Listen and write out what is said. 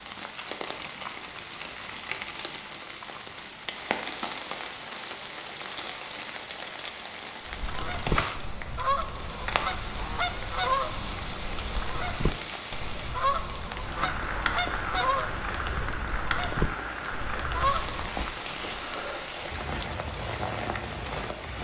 (no speech)